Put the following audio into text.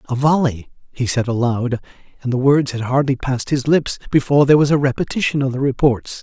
"A volley," he said aloud, and the words had hardly passed his lips before there was a repetition of the reports.